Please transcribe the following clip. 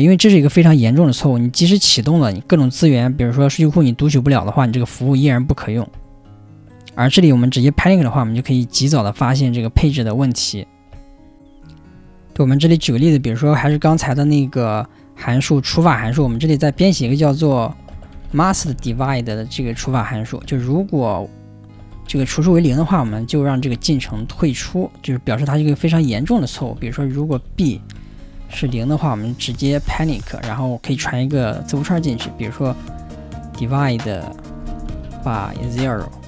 因为这是一个非常严重的错误。你即使启动了，你各种资源，比如说数据库你读取不了的话，你这个服务依然不可用。而这里我们直接 panic 的话，我们就可以及早的发现这个配置的问题。对，我们这里举个例子，比如说还是刚才的那个函数除法函数，我们这里再编写一个叫做 must divide 的这个除法函数，就如果这个除数为0的话，我们就让这个进程退出，就是表示它是一个非常严重的错误。比如说如果 b 是0的话，我们直接 panic， 然后可以传一个字符串进去，比如说 divide by 0。